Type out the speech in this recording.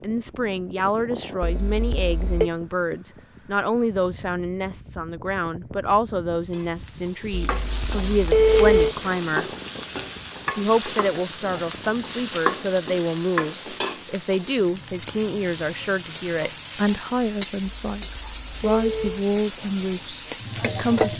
In the spring Yowler destroys many eggs and young birds, not only those found in nests on the ground, but also those in nests in trees, for he is a splendid climber. He hopes that it will startle some sleepers so that they will move. If they do, his keen ears are sure to hear it. And higher than sight rise the walls and roofs that compass